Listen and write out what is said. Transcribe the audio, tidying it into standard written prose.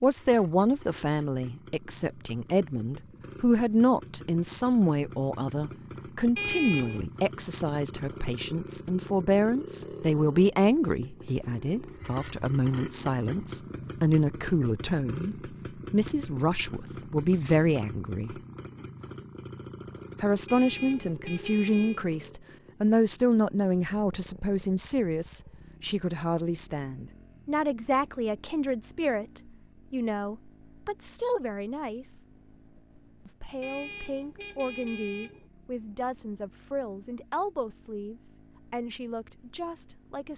Was there one of the family, excepting Edmund, who had not, in some way or other, continually exercised her patience and forbearance? They will be angry, he added, after a moment's silence, and in a cooler tone. Mrs. Rushworth will be very angry. Her astonishment and confusion increased, and though still not knowing how to suppose him serious, she could hardly stand. Not exactly a kindred spirit, you know, but still very nice. Pale pink organdy, with dozens of frills and elbow sleeves, and she looked just like a